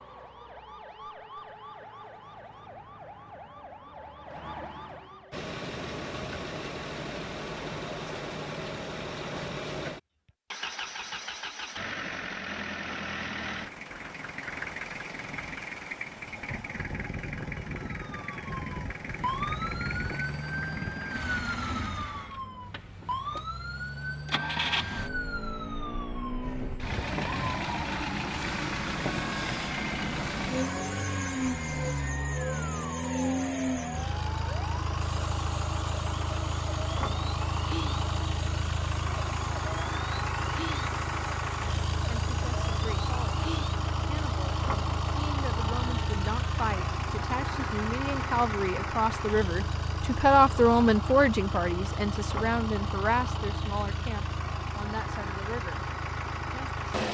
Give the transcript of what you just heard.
Cavalry across the river to cut off the Roman foraging parties and to surround and harass their smaller camp on that side of the river.